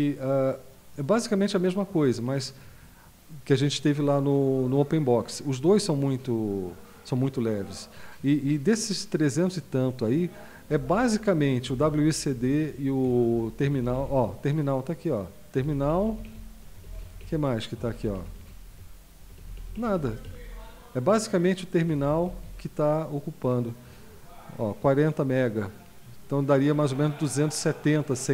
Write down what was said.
é basicamente a mesma coisa, mas que a gente teve lá no Open Box. Os dois são muito leves. E desses 300 e tanto aí, é basicamente o WICD e o terminal. Ó, terminal está aqui, ó. Terminal. O que mais que está aqui, ó? Nada. É basicamente o terminal que está ocupando. Ó, 40 mega. Então daria mais ou menos 270, 100